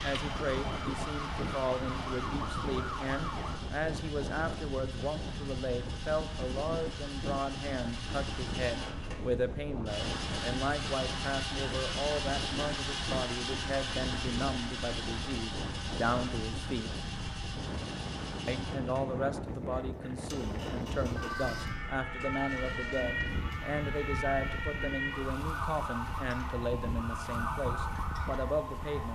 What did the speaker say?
As he prayed, he seemed to fall into a deep sleep, and, as he was afterwards wont to relate, felt a large and broad hand touch his head with a pain-lev, and likewise pass over all that part of his body which had been benumbed by the disease, down to his feet, and all the rest of the body consumed and turned to dust, after the manner of the dead, and they desired to put them into a new coffin, and to lay them in the same place, but above the pavement,